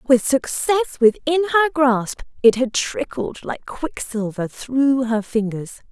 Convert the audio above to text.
With success within her grasp, it had trickled like quicksilver through her fingers.